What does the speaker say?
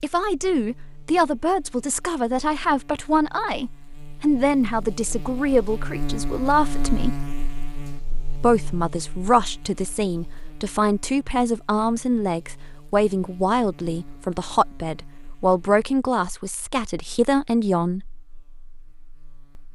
If I do, the other birds will discover that I have but one eye, and then how the disagreeable creatures will laugh at me." Both mothers rushed to the scene to find 2 pairs of arms and legs waving wildly from the hotbed, while broken glass was scattered hither and yon.